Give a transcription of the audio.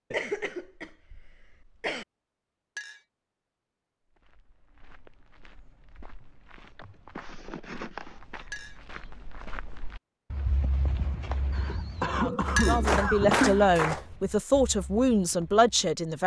Rather than be left alone with the thought of wounds and bloodshed in the